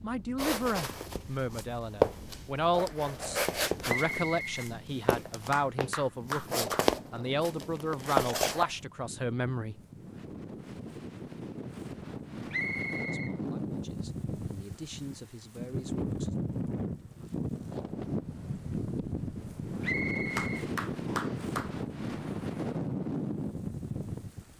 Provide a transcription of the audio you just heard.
My deliverer, murmured Eleanor, when all at once the recollection that he had avowed himself of Rookwood and the elder brother of Ranulf flashed across her memory. Languages and the editions of his various works.